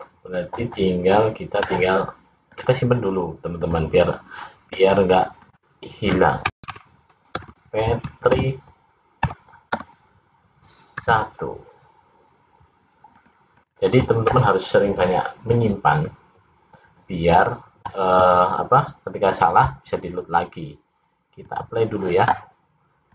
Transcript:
Berarti kita simpan dulu teman-teman biar nggak hilang. Patrick 1. Jadi teman-teman harus sering banyak menyimpan biar ketika salah bisa di-load lagi. Kita play dulu ya.